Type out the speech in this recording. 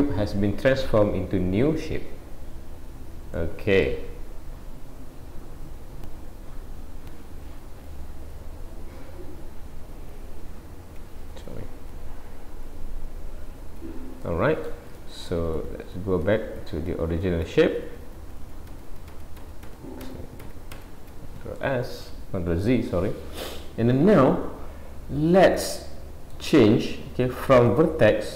has been transformed into new shape. Okay. Alright, so let's go back to the original shape. Ctrl Z, sorry. And then now let's change, okay, from vertex